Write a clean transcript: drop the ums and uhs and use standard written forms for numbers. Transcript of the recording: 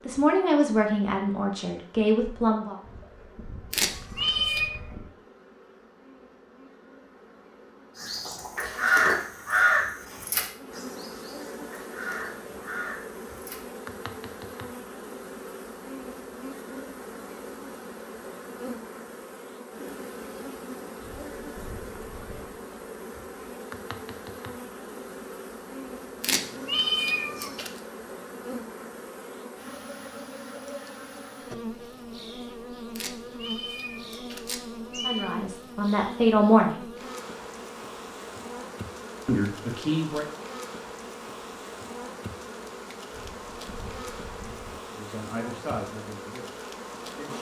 This morning I was working at an orchard, gay with plum blossom. Sunrise on that fatal morning. A key break. On either side.